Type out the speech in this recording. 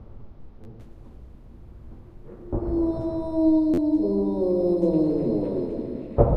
(no speech)